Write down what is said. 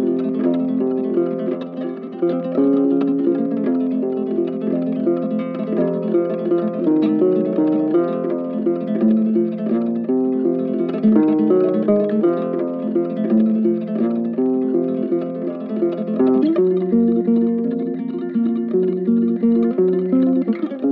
(no speech)